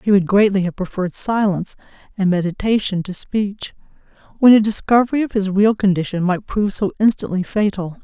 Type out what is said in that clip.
He would greatly have preferred silence and meditation to speech, when a discovery of his real condition might prove so instantly fatal.